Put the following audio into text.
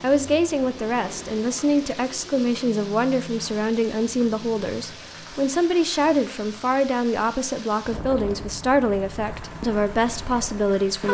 I was gazing with the rest and listening to exclamations of wonder from surrounding unseen beholders, when somebody shouted from far down the opposite block of buildings with startling effect of our best possibilities for